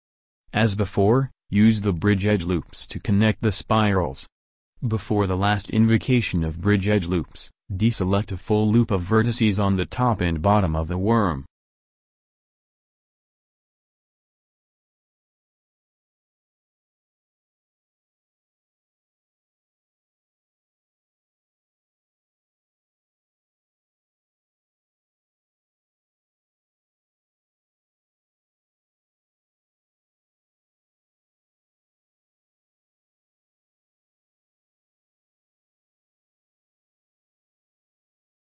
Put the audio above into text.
As before, use the bridge edge loops to connect the spirals. Before the last invocation of bridge edge loops, deselect a full loop of vertices on the top and bottom of the worm.